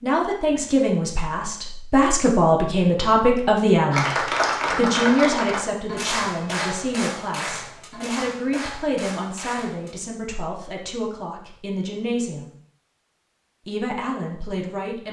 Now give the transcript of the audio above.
Now that Thanksgiving was past, basketball became the topic of the hour. The juniors had accepted the challenge of the senior class and had agreed to play them on Saturday, December 12th at 2 o'clock in the gymnasium. Eva Allen played right and